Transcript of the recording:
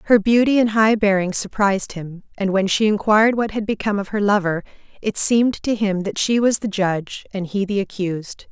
Her beauty and high bearing surprised him, and when she inquired what had become of her lover, it seemed to him that she was the judge and he the accused.